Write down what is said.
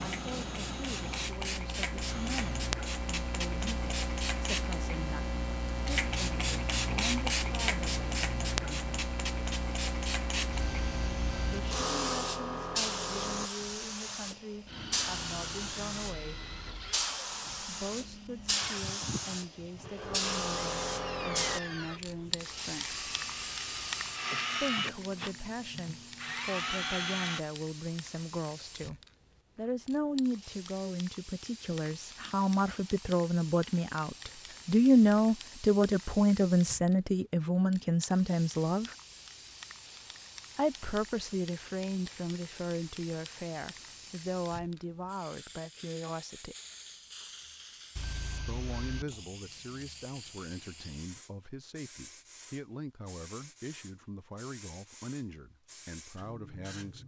Thrown away. Both stood still and gazed at one another as though measuring their strength. Think what the passion for propaganda will bring some girls to. There is no need to go into particulars how Marfa Petrovna bought me out. Do you know to what a point of insanity a woman can sometimes love? I purposely refrained from referring to your affair, though I am devoured by curiosity. So long invisible that serious doubts were entertained of his safety. He at length, however, issued from the fiery gulf uninjured, and proud of having